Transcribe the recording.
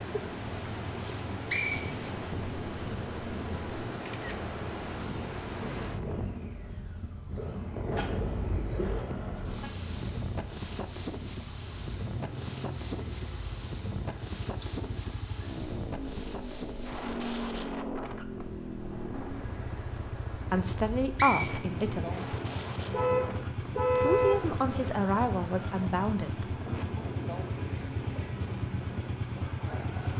And steadily off in Italy. Enthusiasm on his arrival was unbounded.